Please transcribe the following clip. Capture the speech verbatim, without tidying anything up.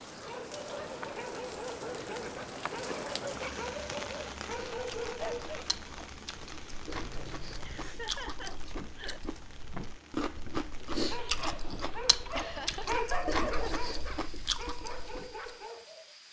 (no speech)